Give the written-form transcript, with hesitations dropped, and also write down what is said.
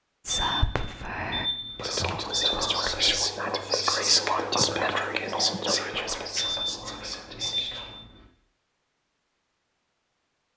(no speech)